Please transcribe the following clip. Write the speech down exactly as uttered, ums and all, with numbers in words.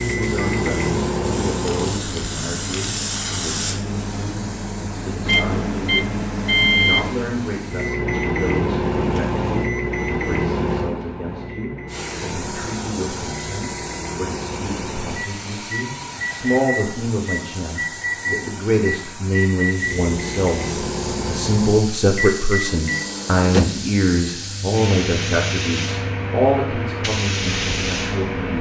We learn that vulnerability takes energy, conviction, intentionality. We do not learn great lessons from villains who protect you, brace themselves against you, and who treat you with contempt or dispute conscience with you. Small, the theme of my chant, yet the greatest, namely oneself. A simple, separate person. Eyes, ears, all my best attributes. All that makes cognizance intellectual and